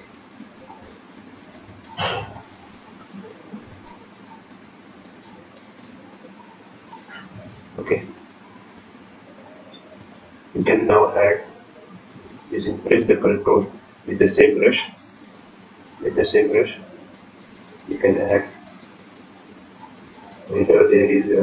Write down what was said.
Okay, you can now add using press the color tool with the same brush. With the same brush, you can add wherever there is